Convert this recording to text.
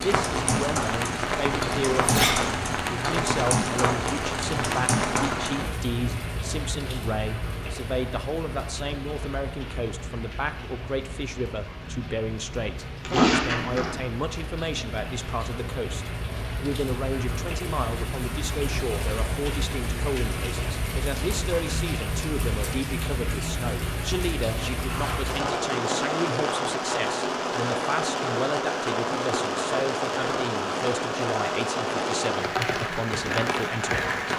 This is one of my favourite heroes. With himself, along with Richard Simback, Chief Dees, Simpson and Ray, surveyed the whole of that same North American coast from the back of Great Fish River to Bering Strait. From this then I obtained much information about this part of the coast. Within a range of 20 miles upon the Disko shore there are 4 distinct coaling places, but as this early season 2 of them are deeply covered with snow. Shalida, she could not but entertain sanguine hopes of success when the fast and well-adapted little vessel sailed from Aberdeen on the 1st of July 1857 upon this eventful enterprise.